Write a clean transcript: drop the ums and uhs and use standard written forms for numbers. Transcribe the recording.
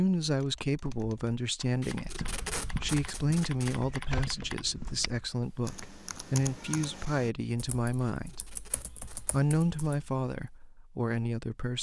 As soon as I was capable of understanding it, she explained to me all the passages of this excellent book, and infused piety into my mind. Unknown to my father, or any other person,